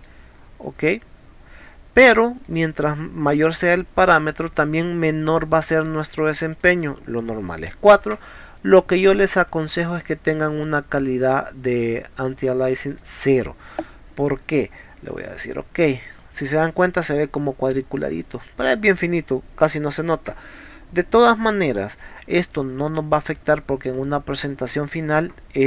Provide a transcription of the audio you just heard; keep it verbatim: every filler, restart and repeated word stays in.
ok. Pero mientras mayor sea el parámetro, también menor va a ser nuestro desempeño. Lo normal es cuatro. Lo que yo les aconsejo es que tengan una calidad de anti-aliasing cero. ¿Por qué? Le voy a decir ok. Si se dan cuenta se ve como cuadriculadito, pero es bien finito, casi no se nota. De todas maneras, esto no nos va a afectar porque en una presentación final eh,